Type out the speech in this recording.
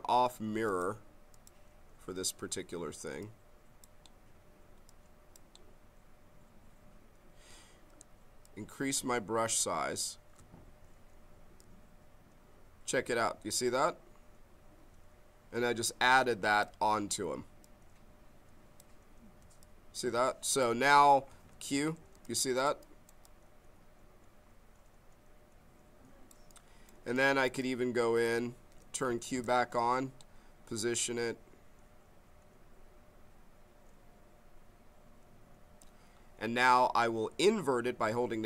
off mirror for this particular thing. Increase my brush size. Check it out. You see that? And I just added that onto him. See that? So now Q, you see that? And then I could even go in, turn Q back on, position it. And now I will invert it by holding